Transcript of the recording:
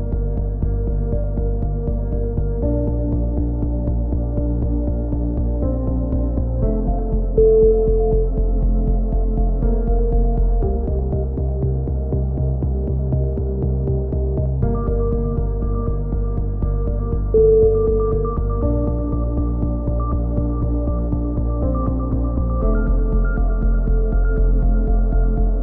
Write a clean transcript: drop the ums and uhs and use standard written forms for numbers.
(no speech)